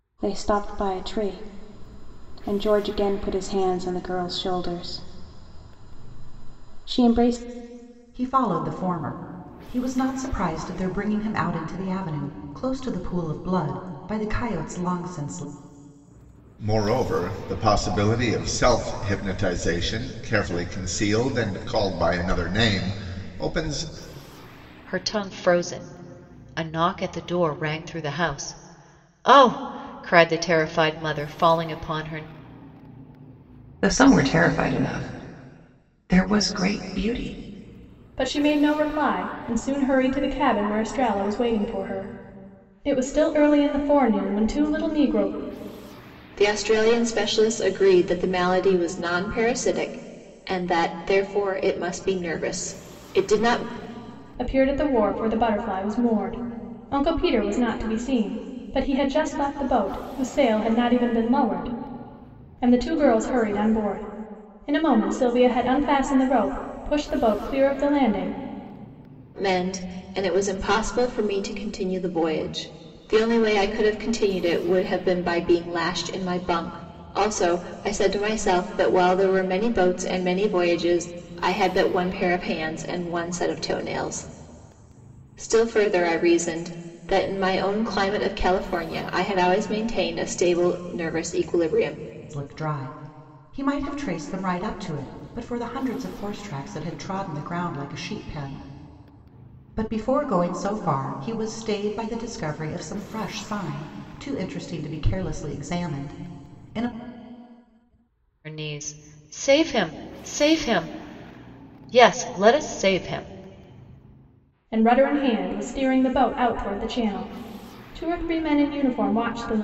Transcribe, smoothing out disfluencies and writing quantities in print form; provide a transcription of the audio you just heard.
They stopped by a tree, and George again put his hands on the girl's shoulders. She embraced. He followed the former. He was not surprised at their bringing him out into the avenue, close to the pool of blood, by the coyotes long since. Moreover, the possibility of self-hypnotization, carefully concealed and called by another name, opens... Her tongue frozen. A knock at the door rang through the house. "Oh!" cried the terrified mother, falling upon her. Though some were terrified enough, there was great beauty. But she made no reply, and soon hurried to the cabin where Estrella was waiting for her. It was still early in the forenoon when two little Negroes... The Australian specialists agreed that the malady was non-parasitic, and that, therefore, it must be nervous. It did not... appeared at the wharf where the Butterfly was moored. Uncle Peter was not to be seen, but he had just left the boat, whose sail had not even been lowered, and the two girls hurried on board. In a moment Sylvia had unfastened the rope, pushed the boat clear of the landing, and it was impossible for me to continue the voyage. The only way I could have continued it would have been by being lashed in my bunk. Also, I said to myself that while there were many boats and many voyages, I had but one pair of hands and one set of toenails. Still further, I reasoned that in my own climate of California, I had always maintained a stable nervous equilibrium. Looked dry. He might have traced them right up to it, but for the hundreds of horse tracks that had trodden the ground like a sheep pen. But before going so far, he was stayed by the discovery of some fresh sign, too interesting to be carelessly examined. Her knees. "Save him! Save him! Yes, let us save him!" And rudder in hand was steering the boat out toward the channel. 2 or 3 men in uniform watched the